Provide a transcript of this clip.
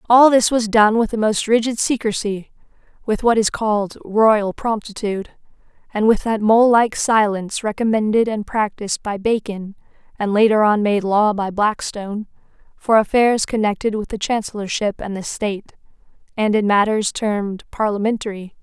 All this was done with the most rigid secrecy, with what is called royal promptitude, and with that mole-like silence recommended and practiced by Bacon, and later on made law by Blackstone, for affairs connected with the chancellorship and the state, and in matters termed parliamentary,